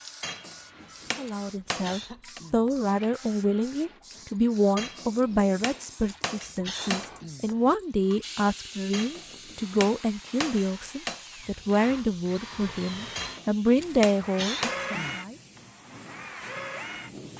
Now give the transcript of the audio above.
Allowed himself, though rather unwillingly, to be won over by Red's persistency, and one day asked Ring to go and kill the oxen that were in the wood for him and bring the whole back alive.